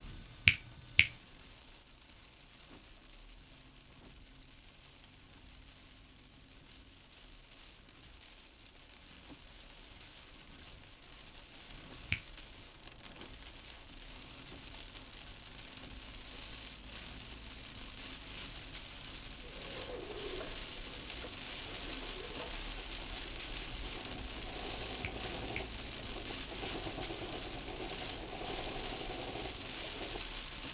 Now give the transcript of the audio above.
(no speech)